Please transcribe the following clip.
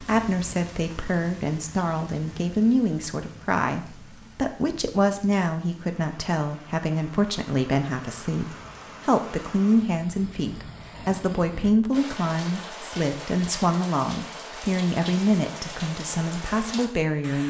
Abner said they purred and snarled and gave a mewing sort of cry, but which it was now he could not tell, having unfortunately been half asleep, helped the clinging hands and feet, as the boy painfully climbed, slipped, and swung along, fearing every minute to come to some impassable barrier in the way.